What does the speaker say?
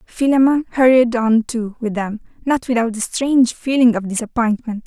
Philemon hurried on too with them, not without a strange feeling of disappointment.